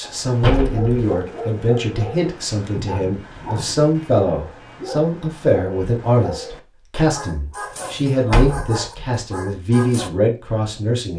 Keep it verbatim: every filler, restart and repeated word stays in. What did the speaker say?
some woman in New York had ventured to hint something to him of some fellow, some affair with an artist. Caston. She had linked this Caston with Vivi's Red Cross nursing